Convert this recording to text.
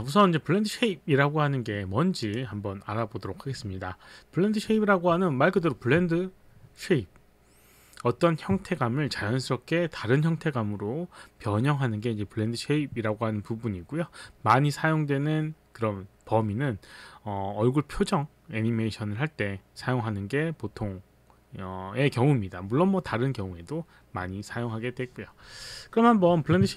우선 이제 블렌드 쉐입이라고 하는 게 뭔지 한번 알아보도록 하겠습니다. 블렌드 쉐입이라고 하는 말 그대로 블렌드 쉐입, 어떤 형태감을 자연스럽게 다른 형태감으로 변형하는 게 이제 블렌드 쉐입이라고 하는 부분이고요. 많이 사용되는 그런 범위는 얼굴 표정 애니메이션을 할 때 사용하는 게 보통 의 경우입니다. 물론 뭐 다른 경우에도 많이 사용하게 되고요. 그럼 한번 블렌드